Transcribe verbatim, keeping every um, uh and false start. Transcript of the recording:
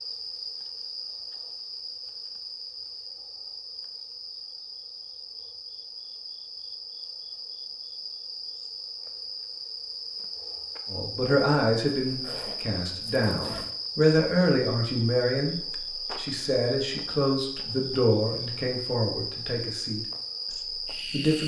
Oh, but her eyes had been cast down. "Rather early, aren't you, Marion?" she said as she closed the door and came forward to take a seat. The difference